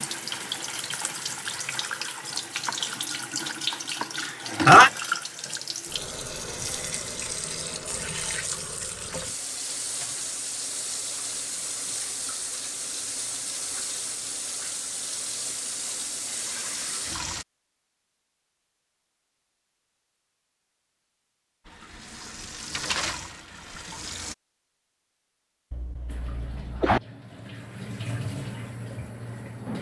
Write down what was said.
Ah!